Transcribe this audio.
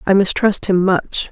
I mistrust him much.